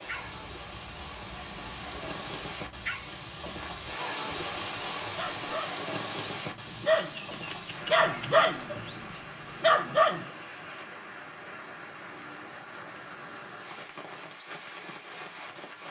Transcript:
(no speech)